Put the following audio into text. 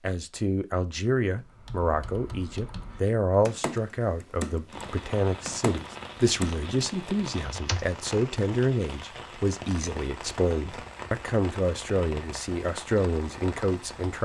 As to Algeria, Morocco, Egypt, they are all struck out of the Britannic cities. This religious enthusiasm at so tender an age was easily explained. I come to Australia to see Australians in coats and